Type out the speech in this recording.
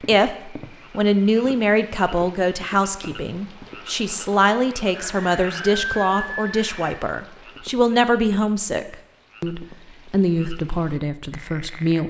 If, when a newly married couple go to housekeeping, she slyly takes her mother's dishcloth or dish wiper, she will never be homesick. And the youth departed after the first meal.